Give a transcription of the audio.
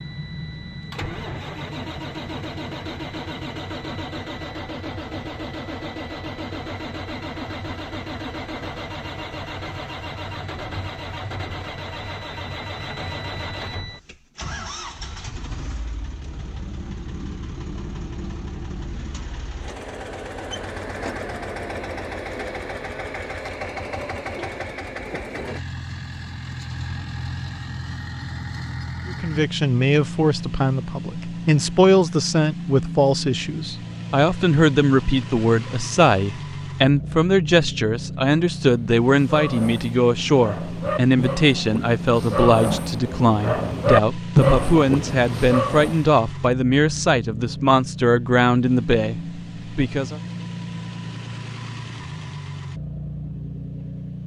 Conviction may have forced upon the public and spoils the scent with false issues. I often heard them repeat the word Asai, and from their gestures I understood they were inviting me to go ashore, an invitation I felt obliged to decline. Doubt the Papuans had been frightened off by the mere sight of this monster aground in the bay, because